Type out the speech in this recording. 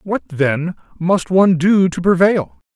What, then, must one do to prevail?